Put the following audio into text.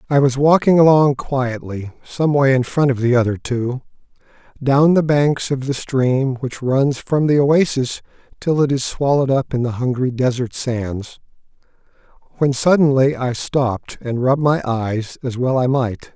I was walking along quietly, some way in front of the other two, down the banks of the stream which runs from the oasis till it is swallowed up in the hungry desert sands, when suddenly I stopped and rubbed my eyes as well I might.